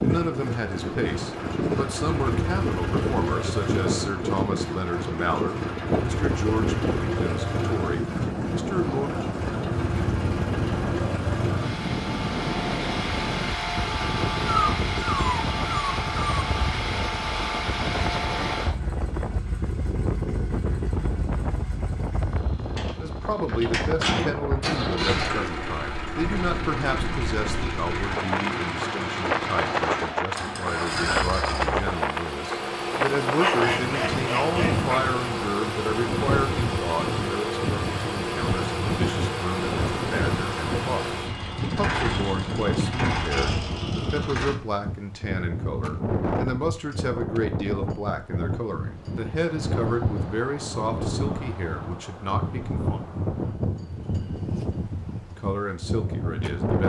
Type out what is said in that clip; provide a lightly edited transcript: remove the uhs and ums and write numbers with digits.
None of them had his pace, but some were capital performers such as Sir Thomas Leonard Mallard, Mr. George Wilkins Tory, Mr. Lord probably the best kennel in England at the present time. They do not perhaps possess the outward beauty and distinction of type which would justify their being brought to the general notice, but as workers they maintain all the fire and verve that are required in dogs and their experience to encounter some vicious vermin as the badger and the pup. The pups are born quite smooth-haired, the peppers are black and tan in color, and the mustards have a great deal of black in their coloring. The head is covered with very soft, silky hair, which should not be confined. Color and silkier it is, the better.